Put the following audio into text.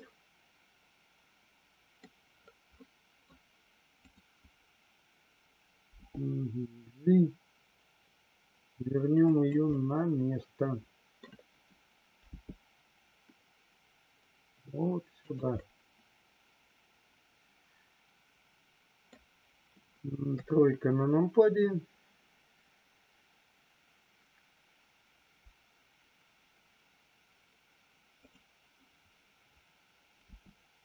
Вернем ее на место. Вот сюда. Тройка на нампаде.